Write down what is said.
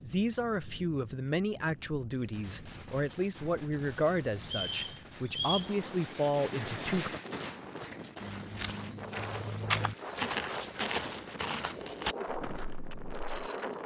These are a few of the many actual duties, or at least what we regard as such, which obviously fall into two